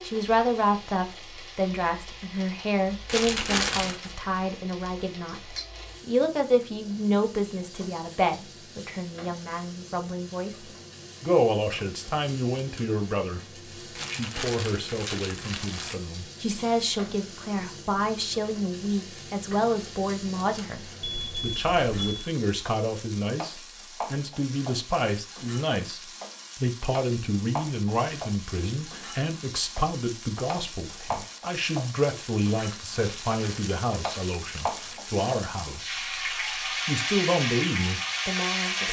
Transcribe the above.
She was rather wrapped up than dressed, and her hair, thin and sand-coloured, was tied in a ragged knot. "You look as if you'd no business to be out of bed," returned the young man in a rumbling voice. "Go, Alosha, it's time you went to your brother." She tore herself away from him suddenly. "She says she'll give Clara 5 shillings a week, as well as board and lodge her." The child, with fingers cut off, is nice, and to be despised is nice. They taught him to read and write in prison, and expounded the gospel to him. I should dreadfully like to set fire to the house, Alosha, to our house. You still don't believe me?" The man answered